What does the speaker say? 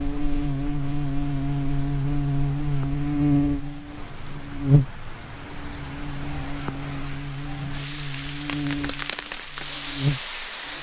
(no speech)